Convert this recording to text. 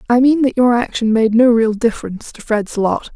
I mean that your action made no real difference to Fred's lot.